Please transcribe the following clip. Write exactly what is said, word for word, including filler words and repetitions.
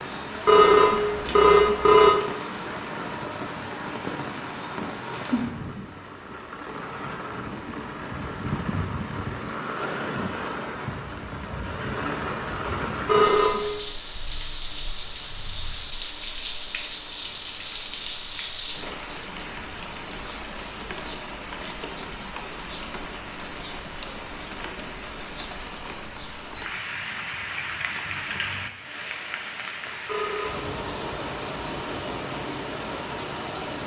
(no speech)